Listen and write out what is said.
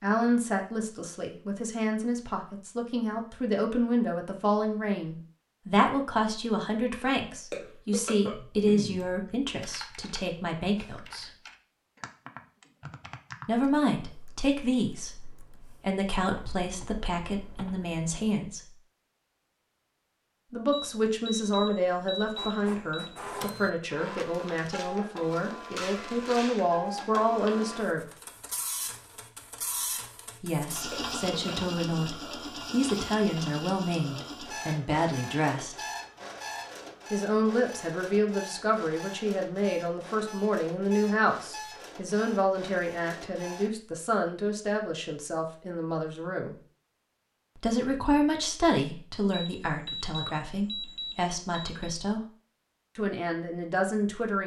Alan sat listlessly, with his hands in his pockets, looking out through the open window at the falling rain. That will cost you 100 francs. You see, it is your interest to take my banknotes. Never mind, take these. And the Count placed the packet in the man's hands. The books which Mrs. Armadale had left behind her, the furniture, the old matting on the floor, the old paper on the walls, were all undisturbed. Yes, said Chateau Renaud, these Italians are well named and badly dressed. His own lips had revealed the discovery which he had made on the first morning in the new house. His own voluntary act had induced the son to establish himself in the mother's room. Does it require much study to learn the art of telegraphing? Asked Monte Cristo. To an end, in a dozen twittering